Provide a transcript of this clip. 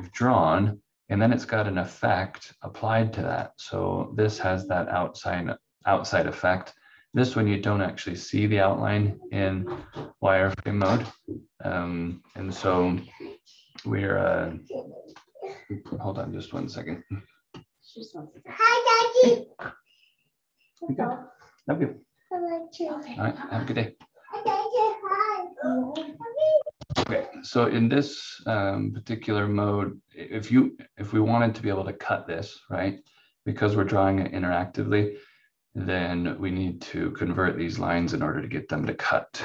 drawn, and then it's got an effect applied to that. So this has that outside effect. This one, you don't actually see the outline in wireframe mode. And so we're, hold on just 1 second. Hi, Daddy. Okay. Love you. All right, have a good day. Okay, so in this particular mode, if we wanted to be able to cut this, right, because we're drawing it interactively, then we need to convert these lines in order to get them to cut.